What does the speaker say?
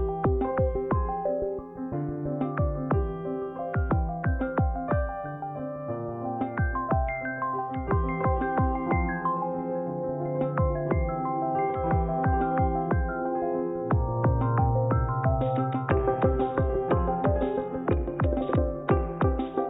(no speech)